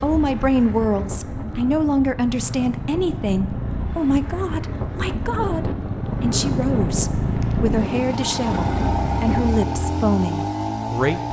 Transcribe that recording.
Oh, my brain whirls. I no longer understand anything. Oh, my God! My God!" And she rose, with her hair disheveled and her lips foaming. "Great